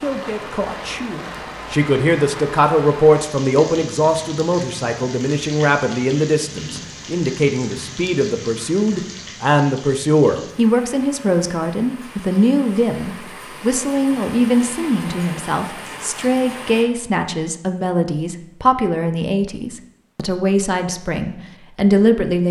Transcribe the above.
He'll get caught shooting. She could hear the staccato reports from the open exhaust of the motorcycle diminishing rapidly in the distance, indicating the speed of the pursued and the pursuer. He works in his rose garden with a new vim, whistling or even singing to himself stray, gay snatches of melodies popular in the 80s at a wayside spring, and deliberately